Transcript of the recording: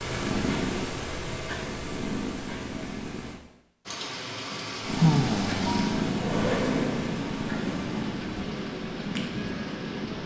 (no speech)